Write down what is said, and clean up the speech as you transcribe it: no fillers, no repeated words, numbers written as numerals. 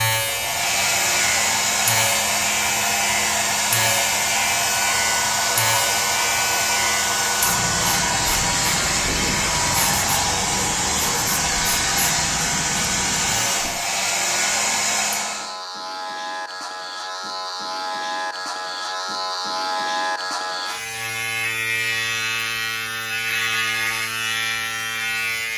(no speech)